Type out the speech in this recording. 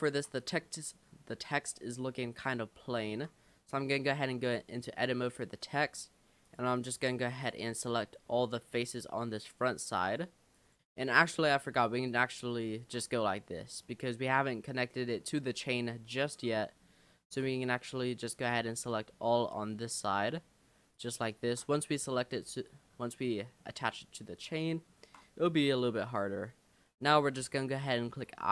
for this, the text is looking kind of plain. So I'm going to go ahead and go into edit mode for the text. And I'm just going to go ahead and select all the faces on this front side. And actually, I forgot, we can actually just go like this, because we haven't connected it to the chain just yet. So we can actually just go ahead and select all on this side, just like this. Once we select it, once we attach it to the chain, it'll be a little bit harder. Now we're just going to go ahead and click